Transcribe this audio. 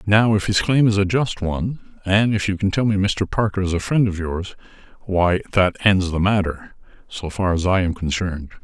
Now, if his claim is a just one, and if you can tell me Mr. Parker is a friend of yours, why, that ends the matter, so far as I am concerned.